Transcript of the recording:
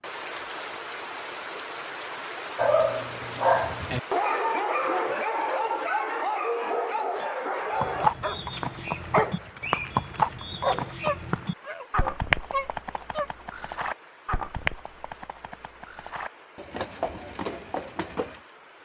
(no speech)